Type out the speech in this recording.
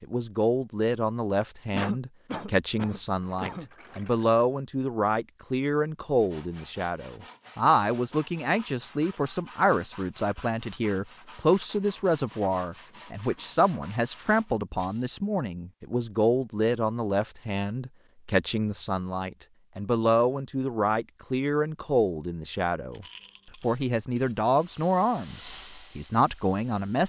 It was gold lit on the left hand, catching the sunlight, and below and to the right clear and cold in the shadow. I was looking anxiously for some iris roots I planted here, close to this reservoir, and which someone has trampled upon this morning. It was gold lit on the left hand, catching the sunlight, and below and to the right clear and cold in the shadow. For he has neither dogs nor arms. He's not going on a mess